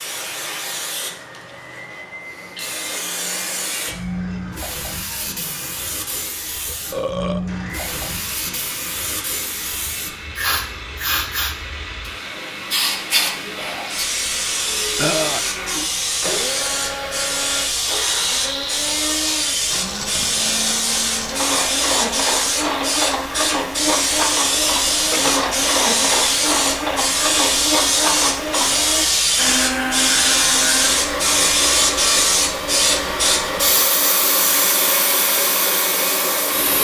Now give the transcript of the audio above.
(no speech)